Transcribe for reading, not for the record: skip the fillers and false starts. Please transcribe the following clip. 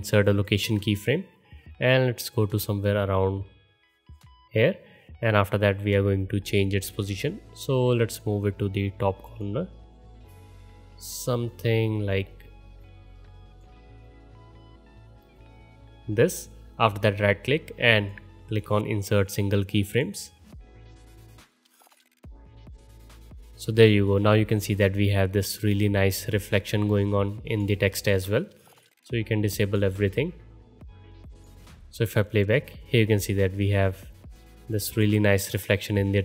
insert a location keyframe, and let's go to somewhere around here, and after that we are going to change its position. So let's move it to the top corner, something like this. After that, right click and click on insert single keyframes. So there you go. Now you can see that we have this really nice reflection going on in the text as well. So you can disable everything. So if I play back, here you can see that we have this really nice reflection in the